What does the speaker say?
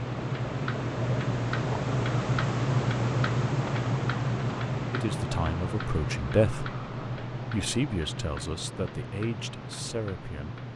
It is the time of approaching death. Eusebius tells us that the aged Serapion